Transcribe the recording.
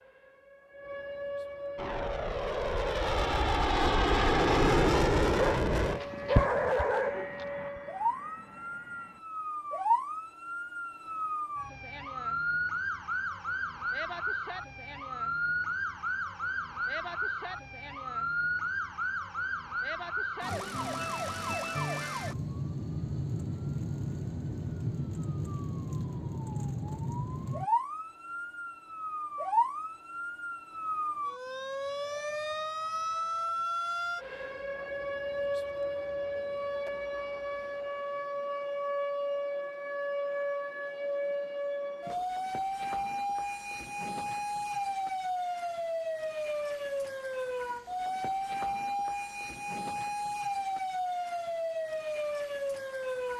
(no speech)